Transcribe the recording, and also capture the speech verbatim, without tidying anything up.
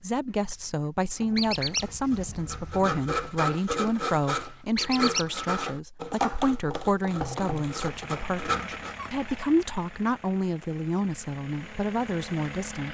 Zeb guessed so by seeing the other at some distance before him, riding to and fro in transverse stretches, like a pointer quartering the stubble in search of a partridge. It had become the talk not only of the Leona settlement, but of others more distant.